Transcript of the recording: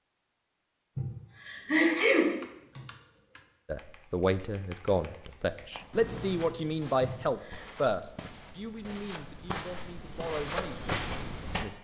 The waiter had gone to fetch. Let's see what you mean by help first. Do you really mean that you want me to borrow money?